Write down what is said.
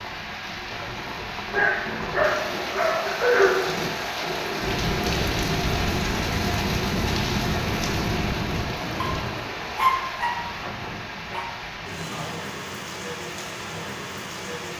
(no speech)